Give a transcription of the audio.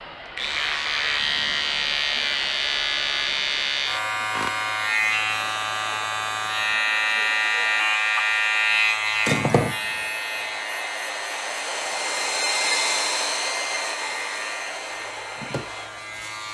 (no speech)